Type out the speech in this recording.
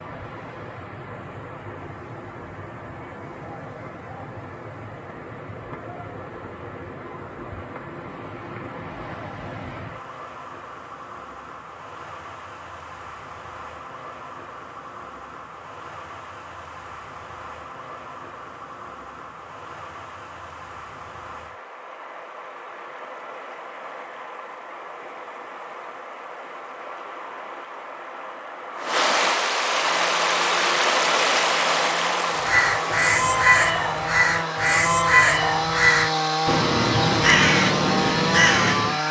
(no speech)